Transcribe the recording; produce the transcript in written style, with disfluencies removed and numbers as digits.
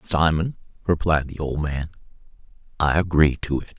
"Simon," replied the old man, "I agree to it."